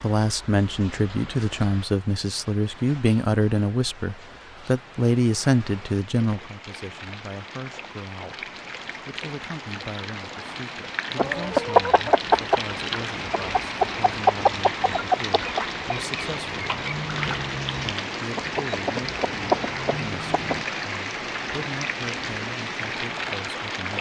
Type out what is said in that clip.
the last mentioned tribute to the charms of Mrs. Sliderskew being uttered in a whisper, that lady assented to the general proposition by a harsh growl, which was accompanied by a ring of the sweeper. It was also, so far as it wasn't the boss, causing the was successful, and he had clearly no did not hurt him and kept it close within